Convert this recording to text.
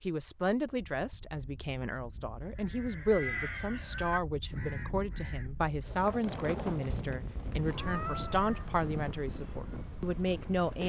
He was splendidly dressed, as became an earl's daughter, and he was brilliant with some star which had been accorded to him by his sovereign's grateful minister in return for staunch parliamentary support. He would make no